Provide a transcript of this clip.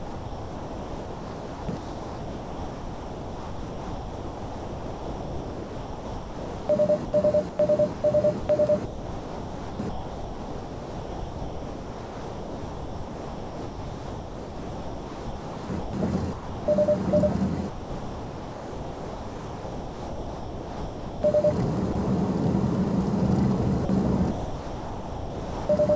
(no speech)